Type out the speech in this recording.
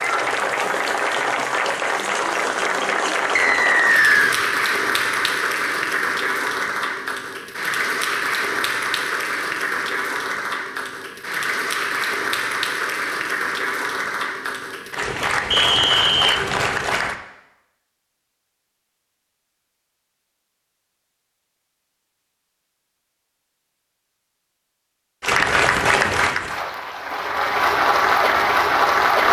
(no speech)